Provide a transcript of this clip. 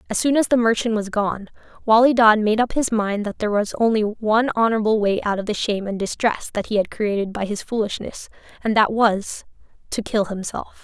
As soon as the merchant was gone, Wali Dad made up his mind that there was only one honorable way out of the shame and distress that he had created by his foolishness, and that was to kill himself.